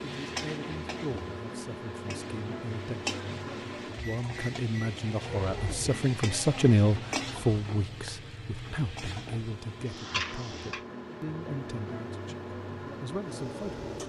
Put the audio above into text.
Is evident daughter had suffered from skin irritation. One can imagine the horror of suffering from such an ill for weeks without being able to get it apart. Being intended to check, as well as some photographs.